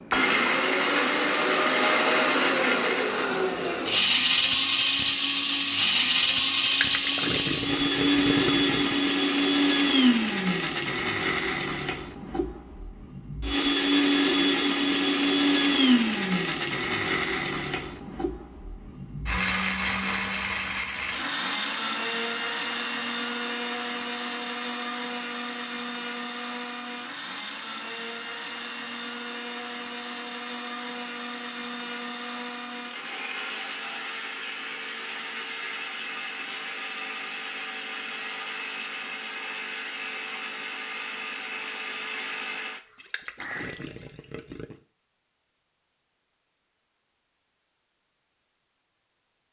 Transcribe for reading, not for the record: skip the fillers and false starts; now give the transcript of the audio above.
(no speech)